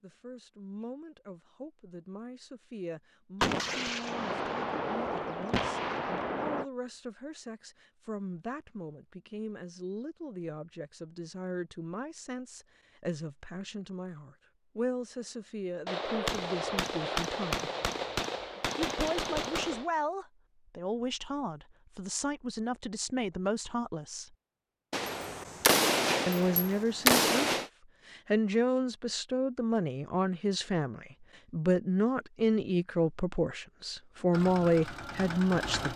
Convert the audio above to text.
The first moment of hope that my Sophia might be at once, and all the rest of her sex, from that moment became as little the objects of desire to my sense as of passion to my heart. Well, says Sophia, the proof of this must be from time. You boys might wish as well. They all wished hard, for the sight was enough to dismay the most heartless. And was never since enough. And Jones bestowed the money on his family, but not in equal proportions, for Molly had much the